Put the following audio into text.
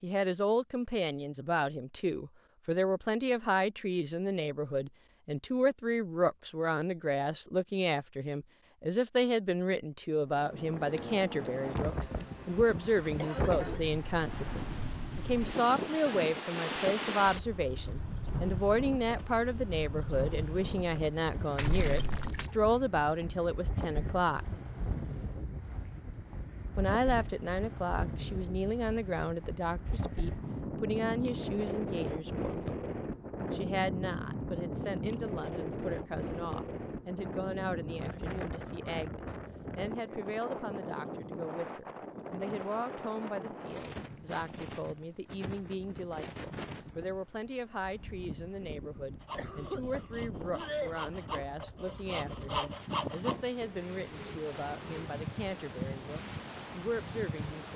He had his old companions about him, too, for there were plenty of high trees in the neighborhood, and 2 or 3 rooks were on the grass, looking after him, as if they had been written to about him by the Canterbury rooks, and were observing him closely in consequence. I came softly away from my place of observation, and avoiding that part of the neighborhood, and wishing I had not gone near it, strolled about until it was 10 o'clock. When I left at 9 o'clock, she was kneeling on the ground at the doctor's feet, putting on his shoes and gaiters for me. She had not, but had sent into London to put her cousin off, and had gone out in the afternoon to see Agnes, and had prevailed upon the doctor to go with her, and they had walked home by the field, the doctor told me, the evening being delightful, for there were plenty of high trees in the neighborhood, and 2 or 3 rooks were on the grass, looking after him, as if they had been written to about him by the Canterbury rooks, and were observing him